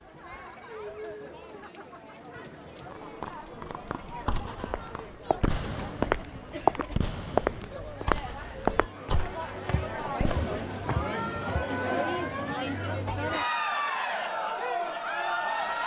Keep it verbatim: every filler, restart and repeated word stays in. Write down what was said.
(no speech)